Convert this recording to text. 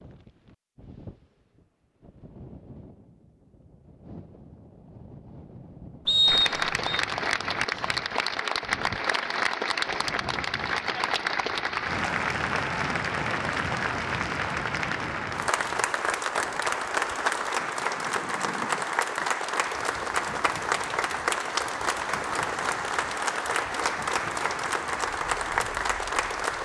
(no speech)